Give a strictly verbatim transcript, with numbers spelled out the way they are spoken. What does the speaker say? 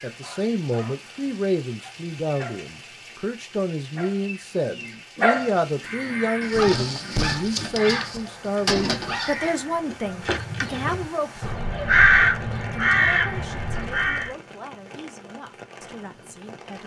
At the same moment, three ravens flew down to him, perched on his knee, and said, "We are the three young ravens whom we saved from starvation." But there's one thing. We can have a rope. We can tie our sheets and make the rope ladder easy enough. Mister Ratsey had to